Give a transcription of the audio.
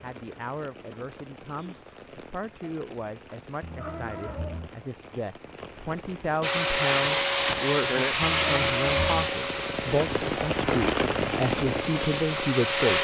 Had the hour of adversity come, Passepartout was as much excited as if the 20,000 pounds were to come from his own pocket. Bought such boots as were suitable to the trade.